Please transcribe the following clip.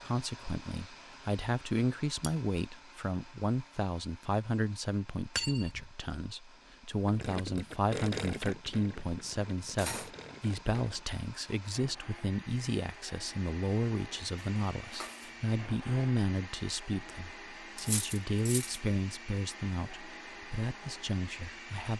Consequently, I'd have to increase my weight from 1,507.2 metric tons to 1,513.77. These ballast tanks exist within easy access in the lower reaches of the Nautilus, and I'd be ill-mannered to dispute them, since your daily experience bears them out. But at this juncture, I have